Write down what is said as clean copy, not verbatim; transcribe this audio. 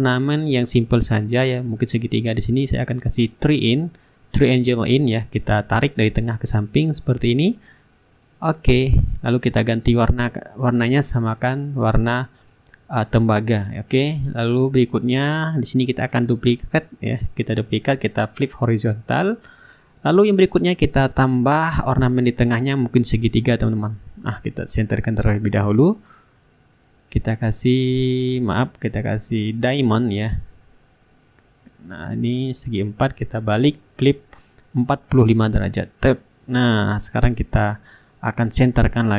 Ornamen yang simple saja ya, mungkin segitiga di sini saya akan kasih triangle in ya. Kita tarik dari tengah ke samping seperti ini. Oke, lalu kita ganti warnanya, samakan warna tembaga. Oke, lalu berikutnya di sini kita akan duplikat ya. Kita duplikat, kita flip horizontal. Lalu yang berikutnya kita tambah ornamen di tengahnya, mungkin segitiga teman-teman. Nah, kita centerkan terlebih dahulu. Kita kasih diamond ya. Nah, ini segi 4, kita balik, flip 45 derajat. Nah, sekarang kita akan centerkan lagi.